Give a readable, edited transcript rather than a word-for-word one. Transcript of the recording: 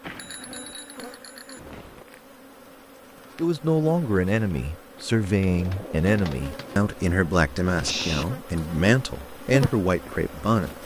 It was no longer an enemy, surveying an enemy. Out in her black damask gown and mantle, and her white crepe bonnet,